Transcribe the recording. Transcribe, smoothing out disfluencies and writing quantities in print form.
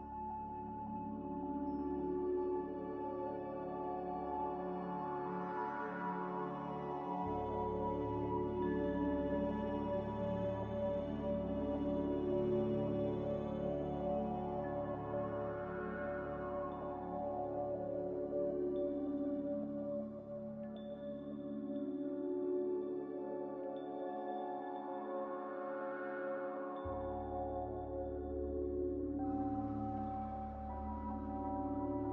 (no speech)